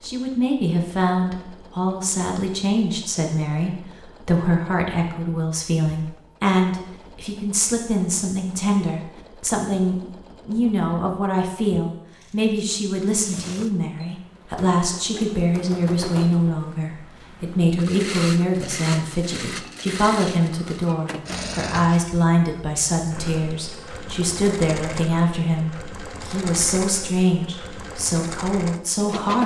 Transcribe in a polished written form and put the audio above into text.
"She would maybe have found all sadly changed," said Mary, though her heart echoed Will's feeling. "And if you can slip in something tender, something, of what I feel, maybe she would listen to you, Mary." At last she could bear his nervous way no longer. It made her equally nervous and fidgety. She followed him to the door, her eyes blinded by sudden tears. She stood there looking after him. He was so strange, so cold, so hard.